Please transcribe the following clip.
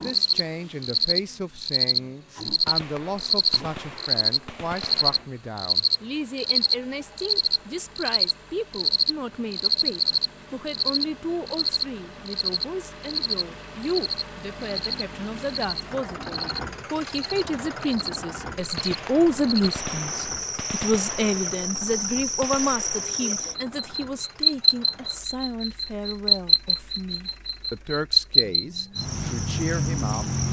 This change in the face of things and the loss of such a friend quite struck me down. Lizzie and Ernestine despised people not made of paper, who had only 2 or 3 little boys and girls. You, declared the captain of the guard positively, for he hated the princesses as did all the Blueskins. It was evident that grief overmastered him and that he was taking a silent farewell of me. The Turk's case, to cheer him up,